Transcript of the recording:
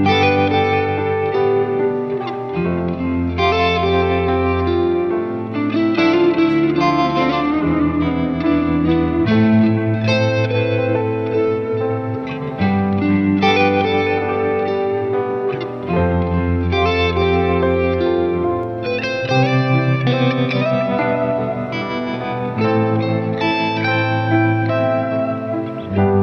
(no speech)